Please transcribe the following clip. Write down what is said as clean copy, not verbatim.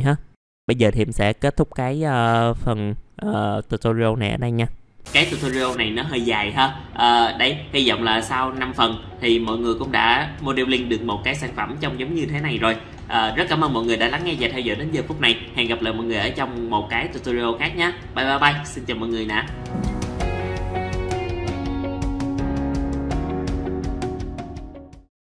ha. Bây giờ thì em sẽ kết thúc cái phần tutorial này ở đây nha. Cái tutorial này nó hơi dài ha. Đấy, hy vọng là sau 5 phần thì mọi người cũng đã modeling được một cái sản phẩm trông giống như thế này rồi. Rất cảm ơn mọi người đã lắng nghe và theo dõi đến giờ phút này. Hẹn gặp lại mọi người ở trong một cái tutorial khác nhé. Bye bye. Xin chào mọi người nè.